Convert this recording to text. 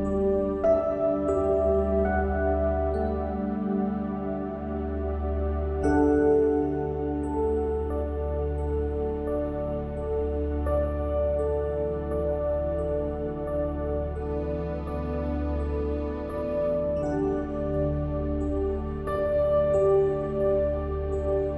(no speech)